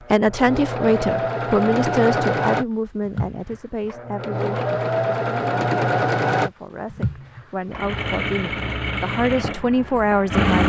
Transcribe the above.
an attentive waiter who ministers to every movement and anticipates every wish of the customer. For Razak went out for dinner. The hardest 24 hours of my